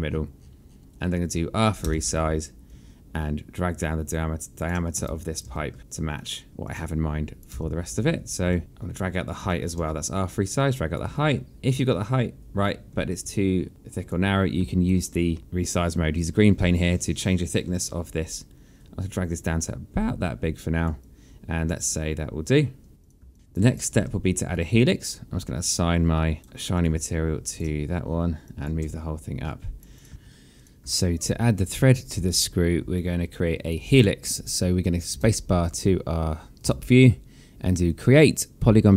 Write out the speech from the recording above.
middle, and then I'm going to do R for resize and drag down the diameter of this pipe to match what I have in mind for the rest of it. So I'm going to drag out the height as well. That's R for resize, drag out the height. If you've got the height right, but it's too thick or narrow, you can use the resize mode. Use the green plane here to change the thickness of this. I'll drag this down to about that big for now, and let's say that will do. The next step will be to add a helix. I'm just going to assign my shiny material to that one and move the whole thing up. So to add the thread to the screw, we're going to create a helix. So we're going to spacebar to our top view and do create polygon